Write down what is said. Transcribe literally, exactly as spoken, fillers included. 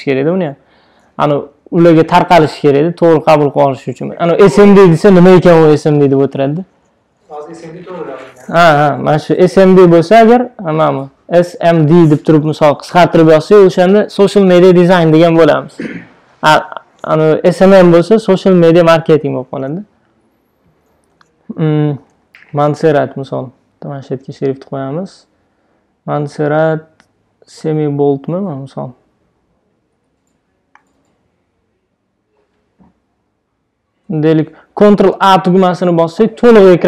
kerak edi uni ham. Ana ularga tarqalish kerak edi, to'g'ri qabul qilish uchun. Ana S M D desa nima ekan u S M D deb o'tiradi. Hozir S M D to'g'ri. Ha, ha, mana shu S M D bo'lsa agar, mana bu S M D deb turib misol qisqartirib yozsak, o'shanda social media design degan bo'lamiz. Ana S M M bo'lsa social media marketing bo'lib qoladi. Hmm, Montserrat misol, mana shu yerga shrift qo'yamiz. Montserrat semi boldmi misol. Delik Ctrl A tugmasini bossak, to'liq